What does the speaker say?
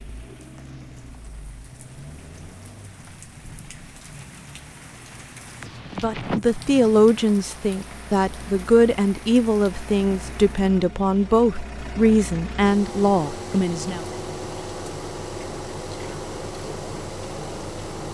But the theologians think that the good and evil of things depend upon both reason and law.